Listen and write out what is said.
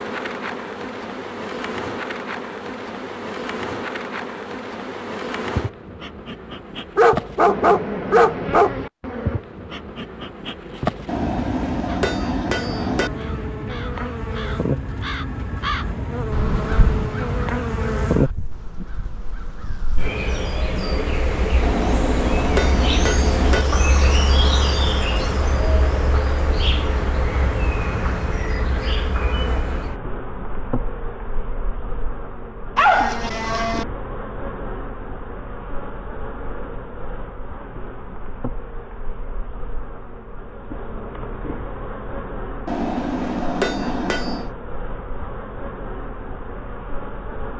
(no speech)